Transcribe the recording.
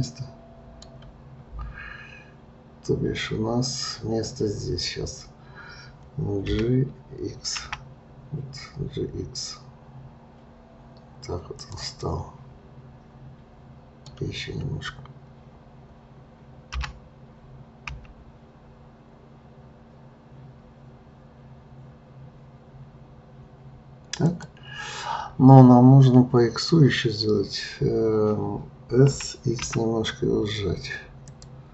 То бишь у нас место здесь сейчас GX. Вот GX. Так вот он стал. Еще немножко. Так. Но нам нужно по X еще сделать SX немножко его сжать.